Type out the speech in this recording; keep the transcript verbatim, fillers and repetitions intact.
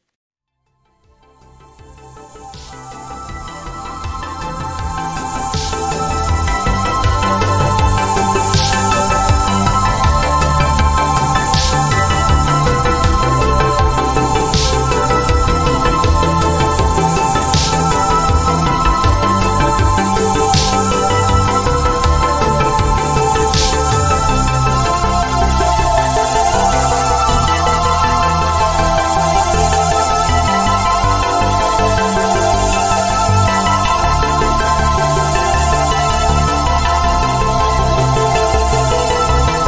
(no speech)